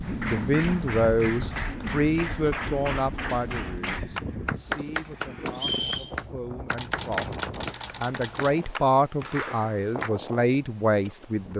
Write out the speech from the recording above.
The wind rose, trees were torn up by the roots, the sea was a mass of foam and froth, and a great part of the isle was laid waste with